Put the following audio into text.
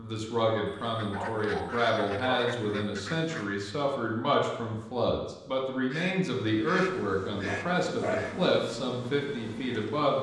This rugged promontory of gravel has, within a century, suffered much from floods, but the remains of the earthwork on the crest of the cliff, some 50 feet above